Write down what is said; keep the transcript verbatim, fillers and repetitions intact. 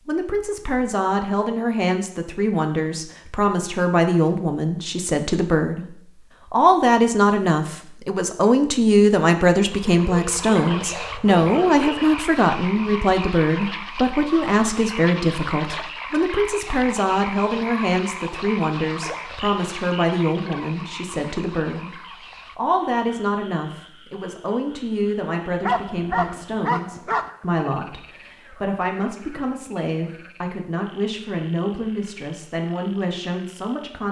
When the Princess Parizade held in her hands the three wonders promised her by the old woman, she said to the bird, "All that is not enough. It was owing to you that my brothers became black stones." "No, I have not forgotten," replied the bird, "but what you ask is very difficult." When the Princess Parizade held in her hands the three wonders promised her by the old woman, she said to the bird, "All that is not enough. It was owing to you that my brothers became black stones, my lot. But if I must become a slave, I could not wish for a nobler mistress than one who has shown so much confidence